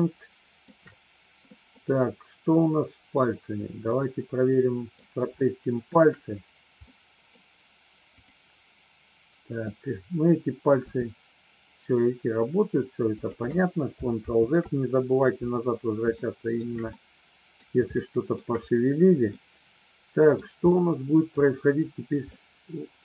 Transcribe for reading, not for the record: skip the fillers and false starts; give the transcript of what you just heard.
Так, что у нас с пальцами? Давайте проверим, протестим пальцы. Так, ну эти пальцы, все эти работают, все это понятно. Ctrl-Z, не забывайте назад возвращаться именно, если что-то пошевелили. Так, что у нас будет происходить теперь